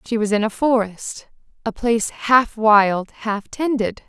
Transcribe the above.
She was in a forest, a place half wild, half tended.